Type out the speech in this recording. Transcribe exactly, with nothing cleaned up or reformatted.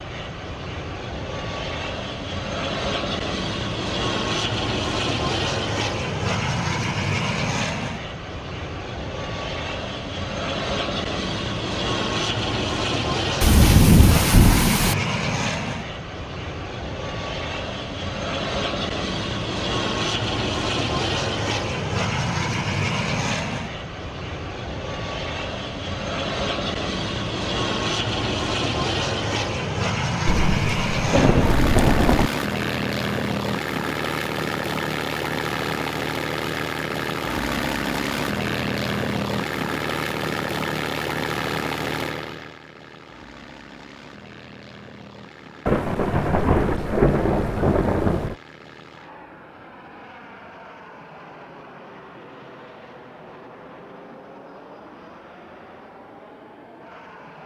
(no speech)